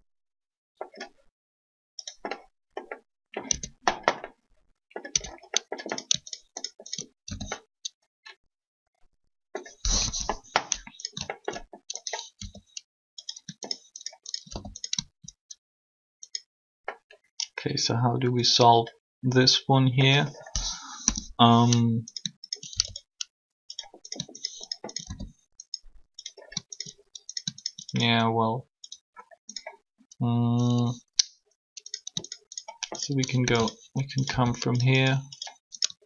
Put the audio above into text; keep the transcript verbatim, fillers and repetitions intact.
Okay, so how do we solve this one here? Um, yeah, well, um, so we can go, we can come from here,